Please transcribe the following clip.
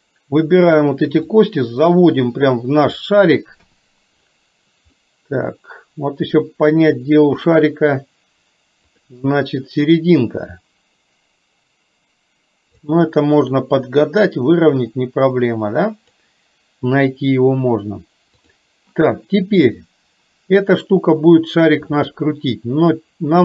Выбираем вот эти кости, заводим прям в наш шарик. Так, вот еще понять, где у шарика, значит, серединка. Ну, это можно подгадать, выровнять, не проблема, да? Найти его можно. Так, теперь эта штука будет шарик наш крутить, но нам